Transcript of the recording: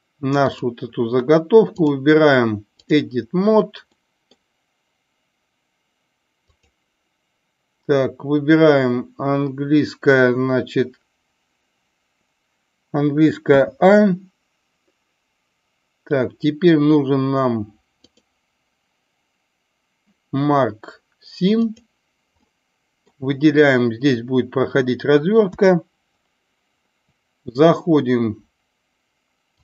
нашу вот эту заготовку, выбираем Edit Mode. Так, выбираем английское, значит, английское А. Так, теперь нужен нам Mark Sim. Выделяем, здесь будет проходить развертка. Заходим